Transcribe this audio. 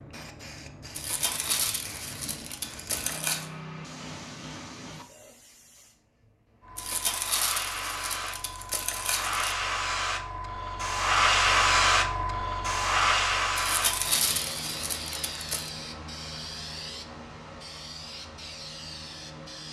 (no speech)